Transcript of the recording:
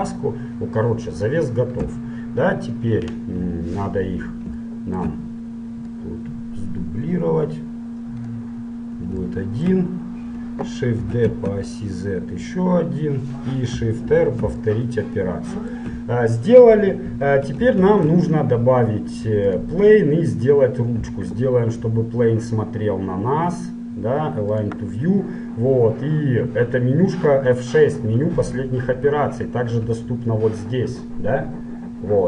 маску. Ну, короче, завес готов. Да, теперь надо их нам тут сдублировать. Будет один. Shift-D по оси Z еще один. И Shift-R повторить операцию. Сделали. Теперь нам нужно добавить plane и сделать ручку. Сделаем, чтобы plane смотрел на нас. Да, Align to View. Вот. И эта менюшка F6, меню последних операций, также доступна вот здесь. Да? Вот.